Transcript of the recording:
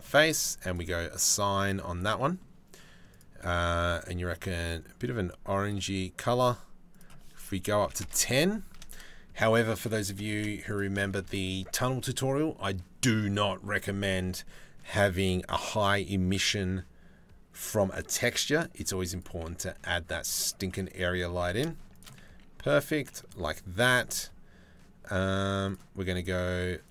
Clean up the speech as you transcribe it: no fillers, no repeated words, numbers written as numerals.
face, and we go assign on that one. And you reckon a bit of an orangey color. If we go up to 10. However, for those of you who remember the tunnel tutorial, I do not recommend having a high emission from a texture. It's always important to add that stinking area light in. Perfect, like that. We're going to go